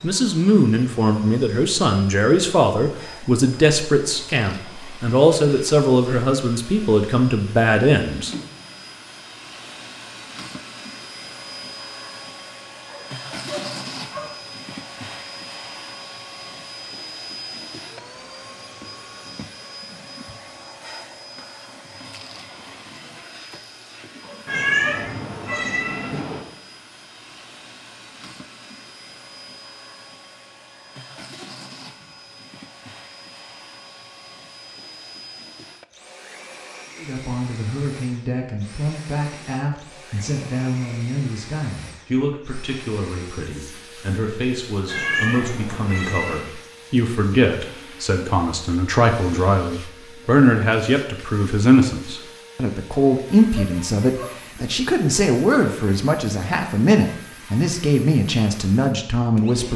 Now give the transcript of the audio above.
Mrs. Moon informed me that her son, Jerry's father, was a desperate scamp, and also that several of her husband's people had come to bad ends. Up onto the hurricane deck and plumped back aft and set down on the end of the sky. She looked particularly pretty, and her face was a most becoming color. "You forget," said Coniston, a trifle dryly. "Bernard has yet to prove his innocence." But the cold impudence of it, that she couldn't say a word for as much as a half a minute, and this gave me a chance to nudge Tom and whisper,